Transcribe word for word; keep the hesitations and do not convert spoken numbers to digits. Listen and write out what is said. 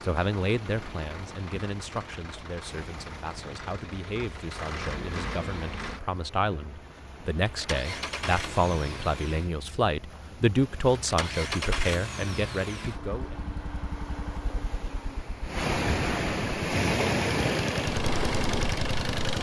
So having laid their plans and given instructions to their servants and vassals how to behave to Sancho in his government of the Promised Island, the next day, that following Clavileño's flight, the Duke told Sancho to prepare and get ready to go.